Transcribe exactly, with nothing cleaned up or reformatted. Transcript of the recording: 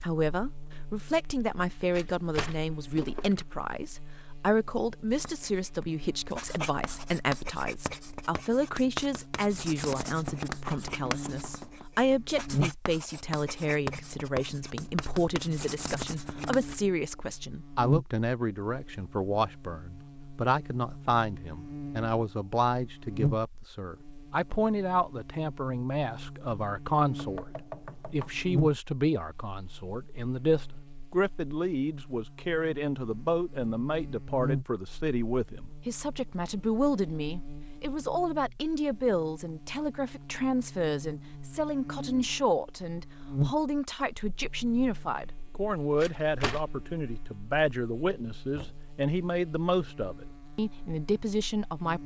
However, reflecting that my fairy godmother's name was really Enterprise, I recalled Mister Cyrus W. Hitchcock's advice and advertised. Our fellow creatures, as usual, I answered with prompt callousness. I object to these base utilitarian considerations being imported into the discussion of a serious question. I looked in every direction for Washburn, but I could not find him, and I was obliged to give up the search. I pointed out the tampering mask of our consort, if she was to be our consort, in the distance. Griffith Leeds was carried into the boat, and the mate departed for the city with him. His subject matter bewildered me. It was all about India bills and telegraphic transfers and selling cotton short and holding tight to Egyptian Unified. Cornwood had his opportunity to badger the witnesses, and he made the most of it. In the deposition of my